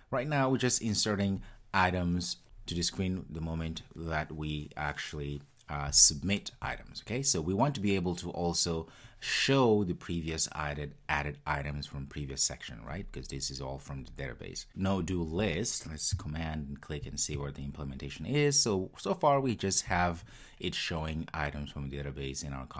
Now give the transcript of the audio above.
Right now, we're just inserting items to the screen the moment that we actually submit items. Okay, so we want to be able to also show the previous added items from previous section, right? Because this is all from the database. No-do list. Let's command and click and see where the implementation is. So far we just have it showing items from the database in our column.